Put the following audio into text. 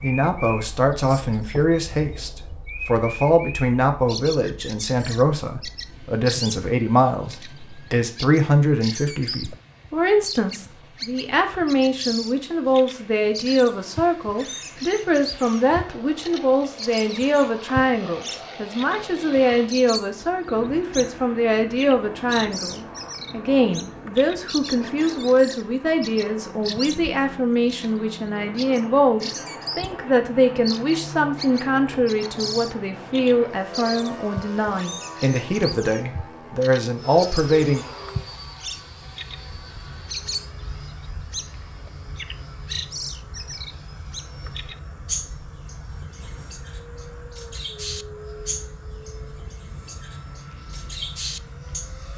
Inapo starts off in furious haste, for the fall between Napo village and Santa Rosa, a distance of 80 miles, is 350 feet. For instance, the affirmation which involves the idea of a circle differs from that which involves the idea of a triangle, as much as the idea of a circle differs from the idea of a triangle. Again, those who confuse words with ideas or with the affirmation which an idea involves think that they can wish something contrary to what they feel, affirm, or deny. In the heat of the day, there is an all-pervading